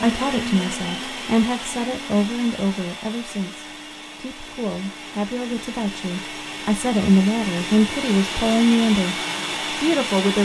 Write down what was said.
I taught it to myself, and have said it over and over ever since. Keep cool, have your wits about you. I said it in the water when Kitty was pulling me under. Beautiful with